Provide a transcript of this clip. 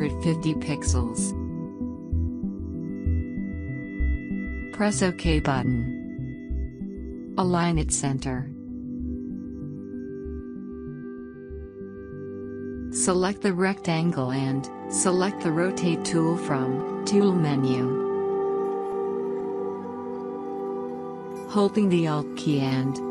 50 pixels. Press OK button. Align it center. Select the rectangle and select the Rotate tool from Tool menu. Holding the Alt key and